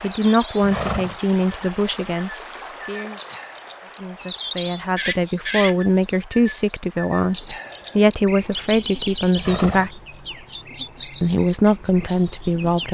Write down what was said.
He did not want to take Jean into the bush again, fearing that the mechanisms they had had the day before would make her too sick to go on, and yet he was afraid to keep on the beaten path. And he was not content to be robbed